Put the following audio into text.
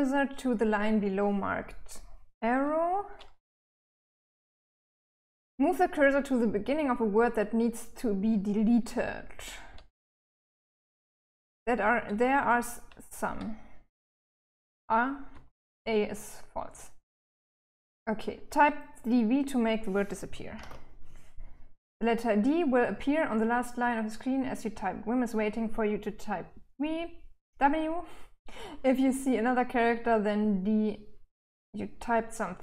to the line below marked arrow. Move the cursor to the beginning of a word that needs to be deleted. There are some. A is false. Okay, type DV to make the word disappear. The letter D will appear on the last line of the screen as you type. Wim is waiting for you to type W. If you see another character, then D, you typed something.